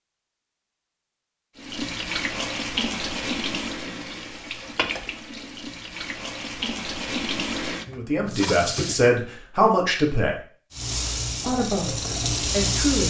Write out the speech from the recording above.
With the empty basket said, "How much to pay?" Audible. As truly